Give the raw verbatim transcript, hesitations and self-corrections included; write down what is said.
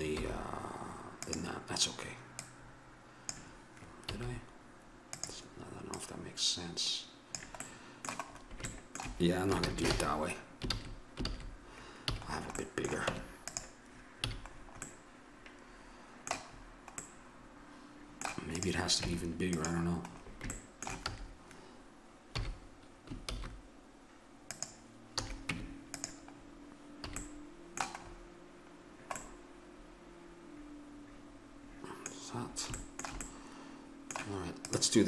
the, uh, then that, that's okay. Did I? I don't know if that makes sense. Yeah, I'm not gonna do it that way. I have a bit bigger. Maybe it has to be even bigger, I don't know. That. All right, let's do that.